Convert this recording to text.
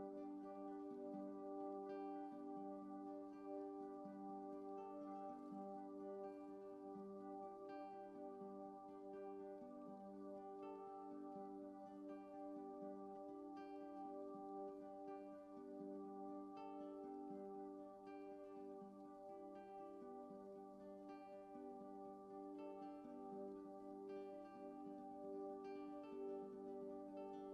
(no speech)